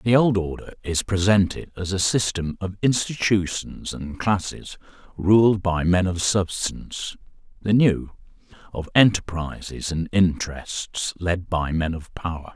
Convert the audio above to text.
The old order is presented as a system of institutions and classes ruled by men of substance. The new, of enterprises and interests led by men of power.